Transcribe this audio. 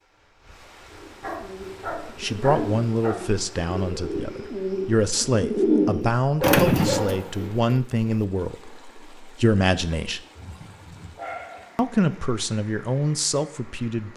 She brought one little fist down onto the other. You're a slave, a bound, healthy slave to one thing in the world, your imagination. How can a person of your own self-reputed